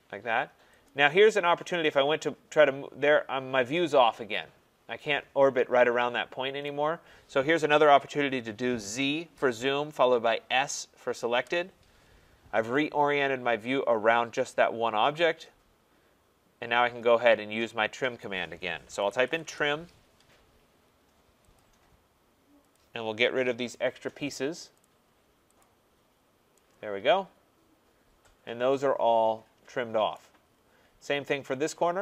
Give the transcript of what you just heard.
like that. Now here's an opportunity if I went to try to move there, my view's off again. I can't orbit right around that point anymore. So here's another opportunity to do Z for zoom followed by S for selected. I've reoriented my view around just that one object. And now I can go ahead and use my trim command again. So I'll type in trim. And we'll get rid of these extra pieces. There we go. And those are all trimmed off. Same thing for this corner.